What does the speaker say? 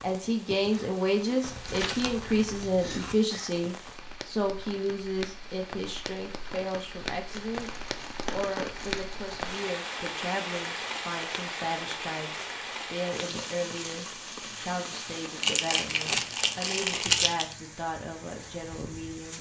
As he gains in wages, if he increases in efficiency, so he loses if his strength fails from accident, or doesn't persevere. The traveler finds him satisfied, still in the earlier childish stage of development, unable to grasp the thought of a general medium.